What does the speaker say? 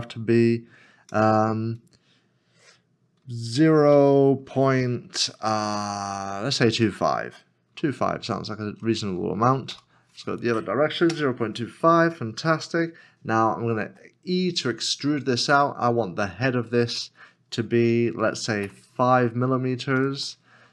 to be 0.25. 25 sounds like a reasonable amount. Let's go the other direction, 0.25, fantastic. Now I'm going to E to extrude this out. I want the head of this to be, let's say, 5 millimeters.